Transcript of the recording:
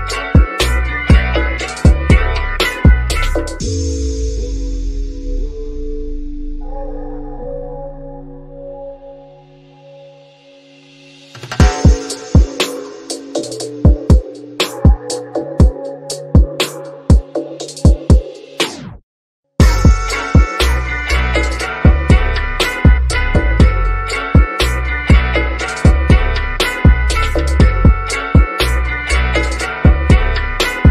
(no speech)